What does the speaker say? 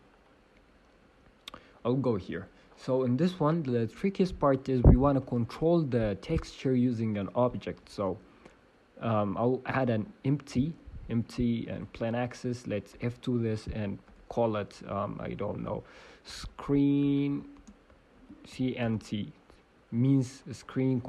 I'll go here. So in this one, the trickiest part is we want to control the texture using an object. So I'll add an empty and plain axis. Let's F2 this and call it I don't know, screen CNT, means screen